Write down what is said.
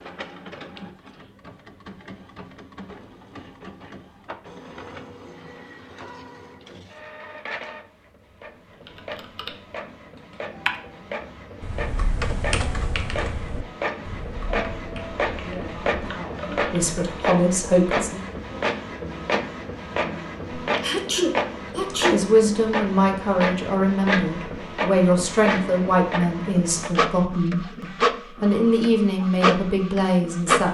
whispered Hollis hopelessly. His wisdom and my courage are remembered, where your strength of white men is forgotten. And in the evening made up a big blaze and sat